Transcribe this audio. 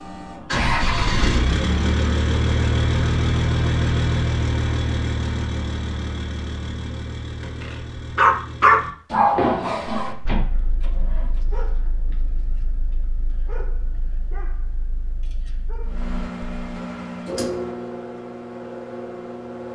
(no speech)